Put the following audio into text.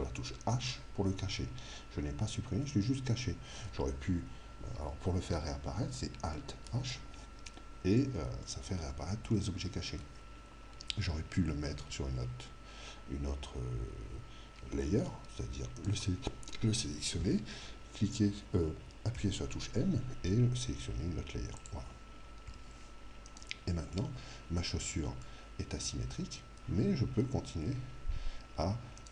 la touche H pour le cacher. Je n'ai pas supprimé, je l'ai juste caché. J'aurais pu, alors pour le faire réapparaître, c'est Alt H, et ça fait réapparaître tous les objets cachés. J'aurais pu le mettre sur une autre layer, c'est-à-dire le sélectionner, cliquer, appuyer sur la touche M et sélectionner une autre layer. Voilà. Et maintenant, ma chaussure est asymétrique, mais je peux continuer à